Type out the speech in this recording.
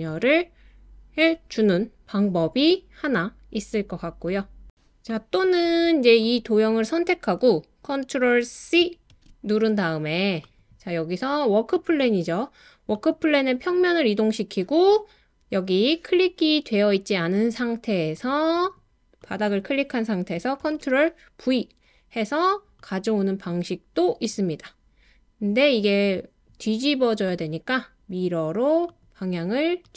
를 해주는 방법이 하나 있을 것 같고요. 자, 또는 이제 이 도형을 선택하고 Ctrl C 누른 다음에 자, 여기서 워크 플랜이죠. 워크 플랜의 평면을 이동시키고 여기 클릭이 되어 있지 않은 상태에서 바닥을 클릭한 상태에서 Ctrl V 해서 가져오는 방식도 있습니다. 근데 이게 뒤집어져야 되니까 미러로 방향을